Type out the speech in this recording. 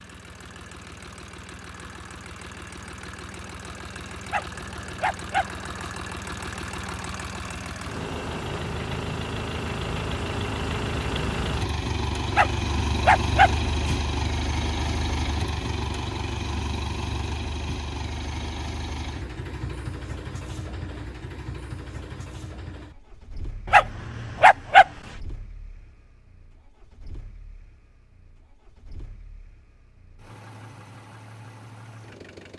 (no speech)